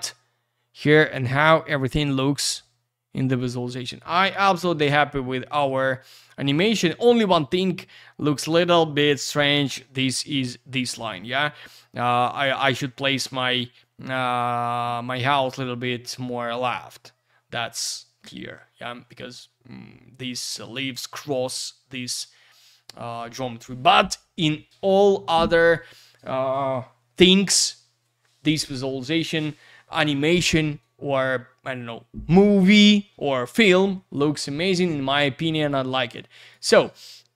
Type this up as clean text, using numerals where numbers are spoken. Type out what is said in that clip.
here and how everything looks in the visualization. I absolutely happy with our animation. Only one thing looks a little bit strange. This is this line. Yeah, I should place my my house a little bit more left. That's clear. Yeah, because these leaves cross this geometry. But in all other things, this visualization, animation, or I don't know, movie or film looks amazing in my opinion. I like it. So